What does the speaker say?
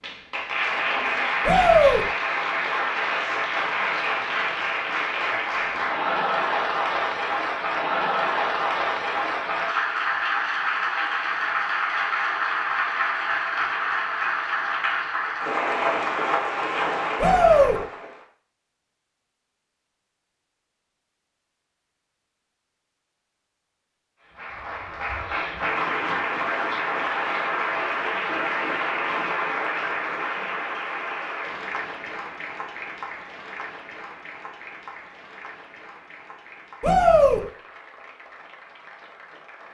(no speech)